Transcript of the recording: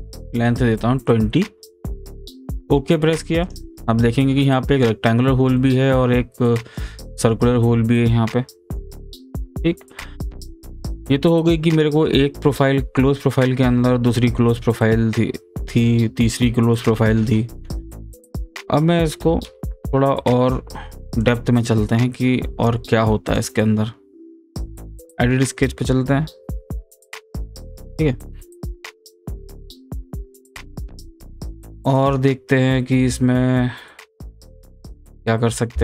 Length देता हूँ 20। Okay press किया। अब देखेंगे कि यहाँ पे एक रेक्टेंगुलर होल भी है और एक सर्कुलर होल भी है यहाँ पे। ठीक, ये तो हो गई कि मेरे को एक प्रोफाइल क्लोज प्रोफाइल के अंदर दूसरी क्लोज प्रोफाइल थी तीसरी क्लोज प्रोफाइल थी। अब मैं इसको थोड़ा और डेप्थ में चलते हैं कि और क्या होता है इसके अंदर। एडिट स्केच पे चलते हैं। ठीक है, और देखते हैं कि इसमें क्या कर सकते हैं।